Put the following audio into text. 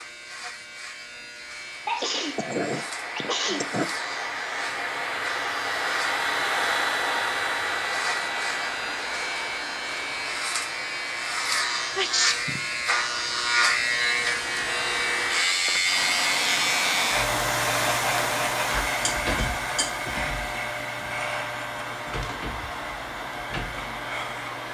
(no speech)